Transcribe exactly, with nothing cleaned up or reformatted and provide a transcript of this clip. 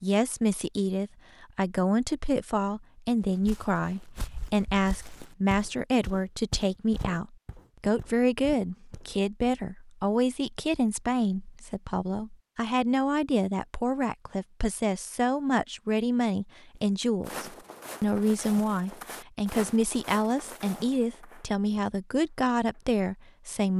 Yes, Missy Edith, I go into pitfall, and then you cry, and ask Master Edward to take me out. Goat very good, kid better. Always eat kid in Spain, said Pablo. I had no idea that poor Ratcliffe possessed so much ready money and jewels. No reason why, and 'cause Missy Alice and Edith tell me how the good God up there say